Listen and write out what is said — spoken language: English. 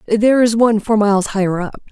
There is one 4 miles higher up.